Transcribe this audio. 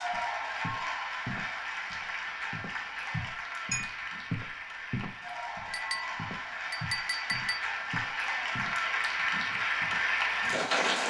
(no speech)